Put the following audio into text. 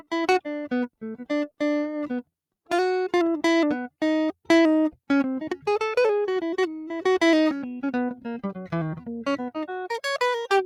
(no speech)